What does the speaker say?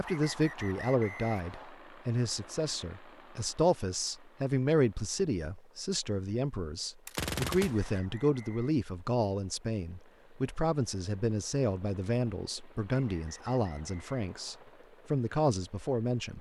After this victory, Alaric died, and his successor, Astolphus, having married Placidia, sister of the emperors, agreed with them to go to the relief of Gaul and Spain, which provinces had been assailed by the Vandals, Burgundians, Alans, and Franks, from the causes before mentioned.